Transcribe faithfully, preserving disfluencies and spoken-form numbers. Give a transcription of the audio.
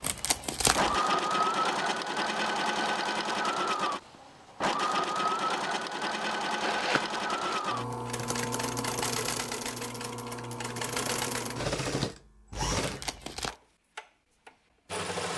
(no speech)